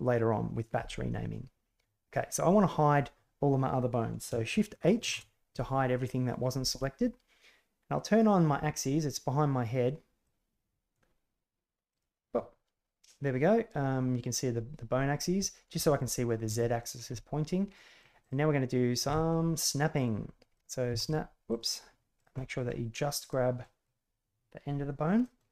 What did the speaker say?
later on with batch renaming. Okay, so I want to hide all of my other bones. So Shift H to hide everything that wasn't selected. And I'll turn on my axes, it's behind my head. Oh, there we go. You can see the bone axes, just so I can see where the Z axis is pointing. And now we're going to do some snapping. So snap, whoops, make sure that you just grab the end of the bone.